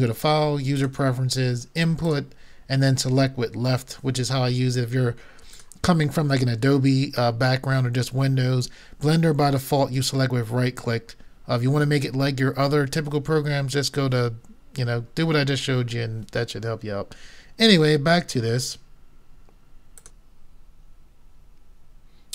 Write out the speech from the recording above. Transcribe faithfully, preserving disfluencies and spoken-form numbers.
Go to File, User Preferences, Input, and then select with left, which is how I use it if you're coming from like an Adobe uh, background or just Windows. Blender by default you select with right click. Uh, if you want to make it like your other typical programs, just go to, you know, do what I just showed you, and that should help you out. Anyway, back to this.